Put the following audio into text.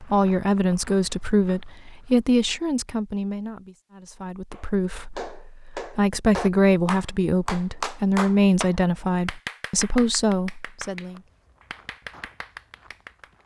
All your evidence goes to prove it, yet the assurance company may not be satisfied with the proof. I expect the grave will have to be opened, and the remains identified. I suppose so, said Link.